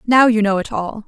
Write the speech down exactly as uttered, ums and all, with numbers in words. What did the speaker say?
Now you know it all.